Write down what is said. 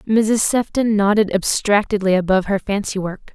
Mrs. Sefton nodded abstractedly above her fancy work.